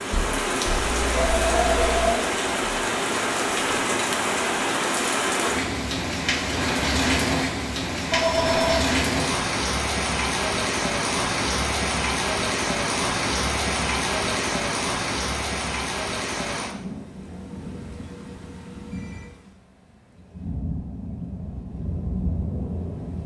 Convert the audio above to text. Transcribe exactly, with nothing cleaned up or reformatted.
(no speech)